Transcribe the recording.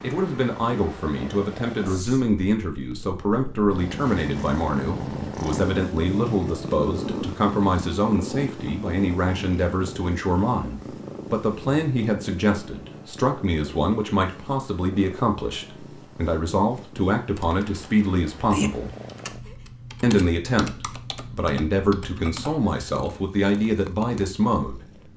It would have been idle for me to have attempted resuming the interview so peremptorily terminated by Marnu, who was evidently little disposed to compromise his own safety by any rash endeavors to ensure mine. But the plan he had suggested struck me as one which might possibly be accomplished, and I resolved to act upon it as speedily as possible. And in the attempt, but I endeavored to console myself with the idea that by this mode,